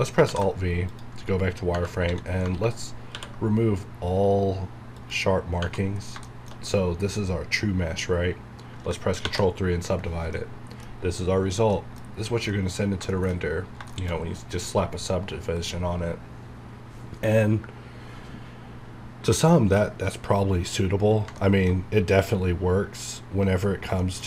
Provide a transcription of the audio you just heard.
let's press Alt-V to go back to wireframe, and let's remove all sharp markings. So this is our true mesh, right? Let's press Ctrl-3 and subdivide it. This is our result. This is what you're going to send it to the render, you know, when you just slap a subdivision on it. And to some, that's probably suitable. I mean, it definitely works whenever it comes